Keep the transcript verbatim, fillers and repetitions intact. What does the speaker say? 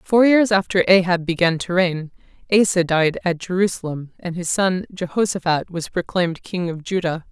Four years after Ahab began to reign, Asa died at Jerusalem, and his son Jehoshaphat was proclaimed king of Judah.